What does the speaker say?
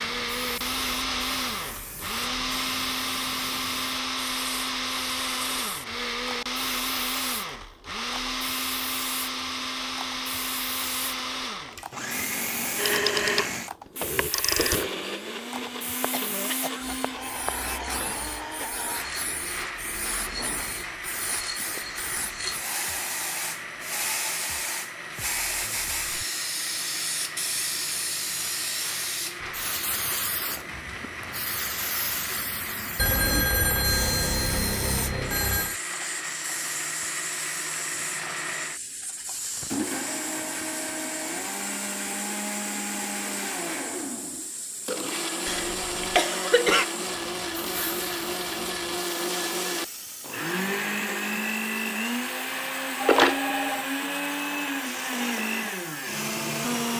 (no speech)